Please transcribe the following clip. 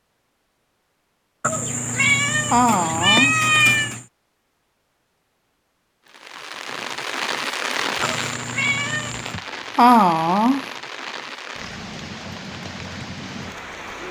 Aw. Aw.